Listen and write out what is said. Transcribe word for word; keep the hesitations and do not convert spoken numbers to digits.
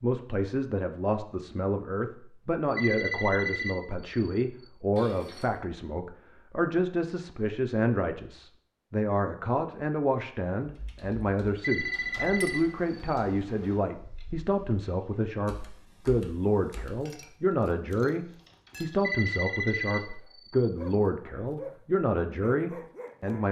Most places that have lost the smell of earth, but not yet acquired the smell of patchouli or of factory smoke, are just as suspicious and righteous. They are a cot and a washstand, and my other suit, and the blue crepe tie you said you liked. He stopped himself with a sharp, "Good Lord, Carol, you're not a jury." He stopped himself with a sharp, "Good Lord, Carol, you're not a jury," and my